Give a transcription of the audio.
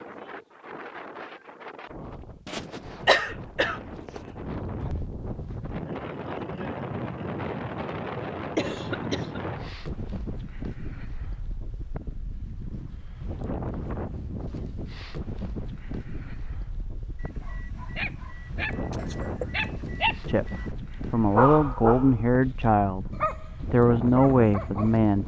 Chip. From a little golden-haired child, there was no way for the man